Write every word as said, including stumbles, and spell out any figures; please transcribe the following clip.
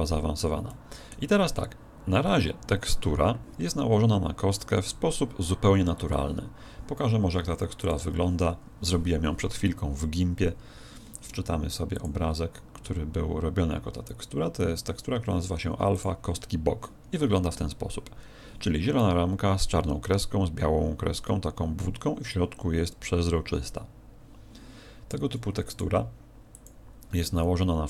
zaawansowana. I teraz tak, na razie tekstura jest nałożona na kostkę w sposób zupełnie naturalny. Pokażę może, jak ta tekstura wygląda. Zrobiłem ją przed chwilką w gimpie. Wczytamy sobie obrazek, który był robiony jako ta tekstura. To jest tekstura, która nazywa się alfa kostki bok i wygląda w ten sposób. Czyli zielona ramka z czarną kreską, z białą kreską, taką błódką i w środku jest przezroczysta. Tego typu tekstura jest nałożona na